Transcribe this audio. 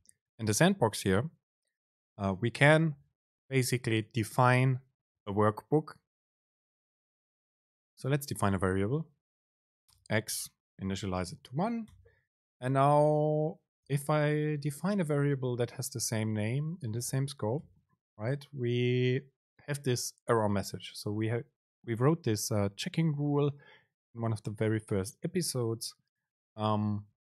In the sandbox here, we can basically define a workbook. So let's define a variable x, initialize it to 1. And now if I define a variable that has the same name in the same scope, right, we have this error message. So we wrote this checking rule in one of the very first episodes.